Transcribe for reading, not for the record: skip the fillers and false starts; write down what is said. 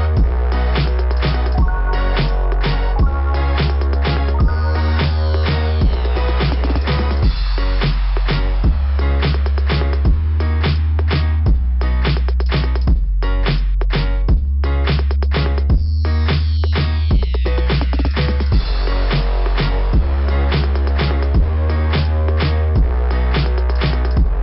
(no speech)